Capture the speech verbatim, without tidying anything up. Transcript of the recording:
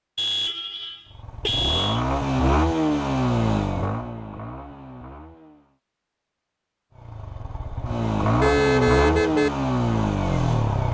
(no speech)